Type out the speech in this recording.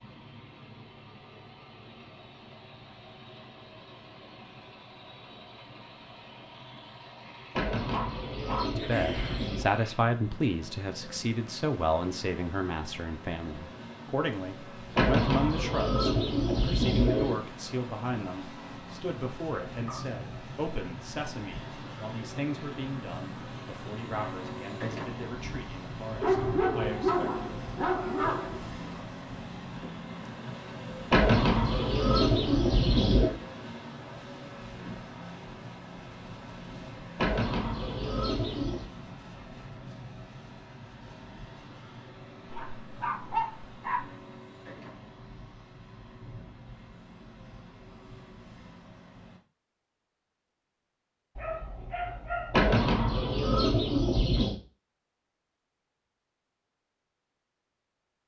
Bed, satisfied and pleased to have succeeded so well in saving her master and family. Accordingly, they went among the shrubs, and perceiving the door concealed behind them, stood before it and said, "Open, Sesame!" While these things were being done, the 40 robbers again visited their retreat in the forest. I expect